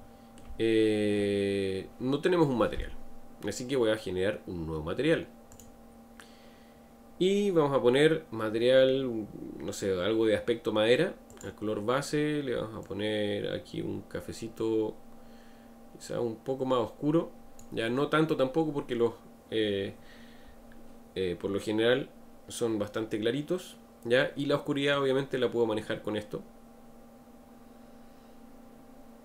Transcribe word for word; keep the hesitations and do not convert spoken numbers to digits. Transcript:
eh, no tenemos un material. Así que voy a generar un nuevo material. Y vamos a poner material, no sé, algo de aspecto madera. Al color base le vamos a poner aquí un cafecito, quizá un poco más oscuro. Ya no tanto tampoco porque los eh, eh, por lo general son bastante claritos. ¿Ya? Y la oscuridad obviamente la puedo manejar con esto.